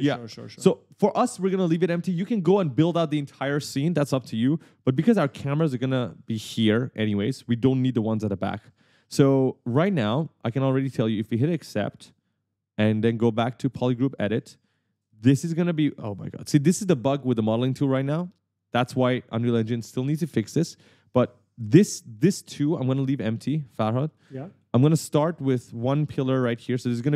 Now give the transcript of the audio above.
Yeah. Sure. So for us, we're going to leave it empty. You can go and build out the entire scene. That's up to you. But because our cameras are going to be here anyways, we don't need the ones at the back. So right now, I can already tell you, if we hit accept and then go back to polygroup edit, this is going to be, oh my God. See, this is the bug with the modeling tool right now. That's why Unreal Engine still needs to fix this. But this too, I'm going to leave empty, Farhad. Yeah. I'm going to start with one pillar right here. So there's going to